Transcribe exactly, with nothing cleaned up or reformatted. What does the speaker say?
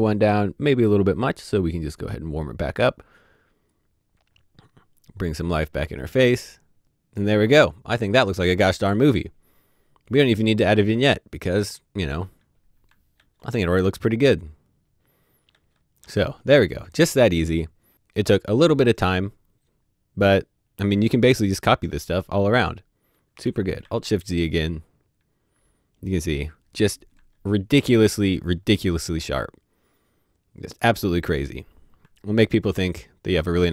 one down, maybe a little bit much, so we can just go ahead and warm it back up. Bring some life back in her face. And there we go. I think that looks like a gosh darn movie. We don't even need to add a vignette because, you know, I think it already looks pretty good. So there we go. Just that easy. It took a little bit of time, but I mean, you can basically just copy this stuff all around. Super good. Alt-Shift-Z again. You can see just ridiculously, ridiculously sharp. Just absolutely crazy. Will make people think that you have a really